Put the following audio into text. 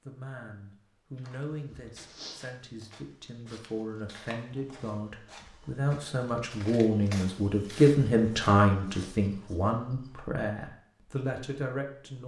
The man who, knowing this, sent his victim before an offended God, without so much warning as would have given him time to think one prayer. The letter direct to